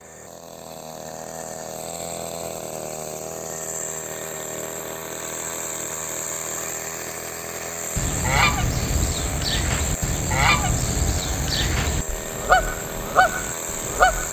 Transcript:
(no speech)